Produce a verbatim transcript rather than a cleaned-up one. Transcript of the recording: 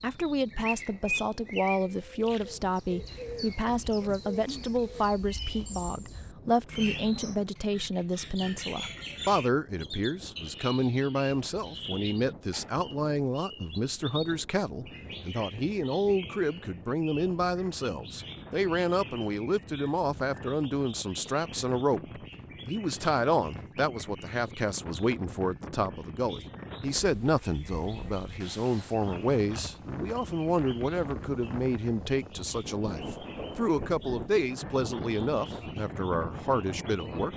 After we had passed the basaltic wall of the fjord of Stapi, we passed over a vegetable fibrous peat bog, left from the ancient vegetation of this peninsula. Father, it appears, was coming here by himself when he met this outlying lot of Mister Hunter's cattle and thought he and old Crib could bring them in by themselves. They ran up and we lifted him off after undoing some straps and a rope. He was tied on. That was what the half-caste was waiting for at the top of the gully. He said nothing, though, about his own former ways, and we often wondered whatever could have made him take to such a life. Through a couple of days, pleasantly enough, after our hardish bit of work,